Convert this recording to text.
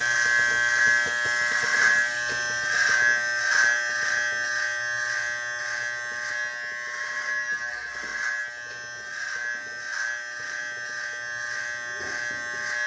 (no speech)